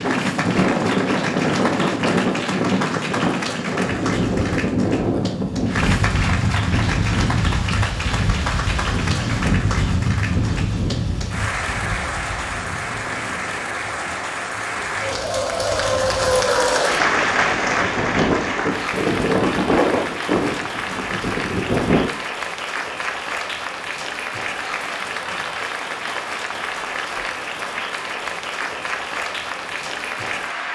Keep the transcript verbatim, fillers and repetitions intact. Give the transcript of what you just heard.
(no speech)